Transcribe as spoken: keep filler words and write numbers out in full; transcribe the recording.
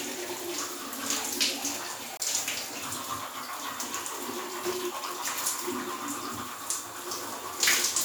(no speech)